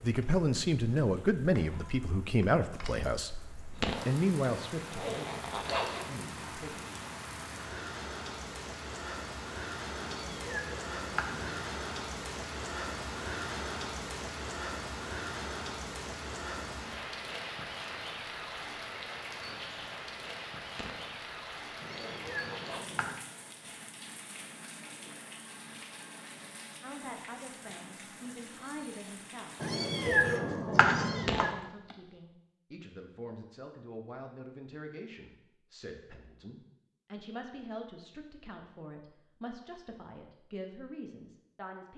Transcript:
The Capellans seem to know a good many of the people who came out of the playhouse. And meanwhile, Swift... Each of them forms itself into a wild note of interrogation, said Pendleton. And she must be held to strict account for it, must justify it, give her reasons. Dawn is